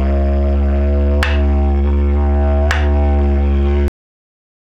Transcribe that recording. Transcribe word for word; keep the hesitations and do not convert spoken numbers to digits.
(no speech)